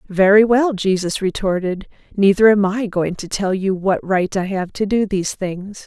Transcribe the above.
"Very well," Jesus retorted, "neither am I going to tell you what right I have to do these things."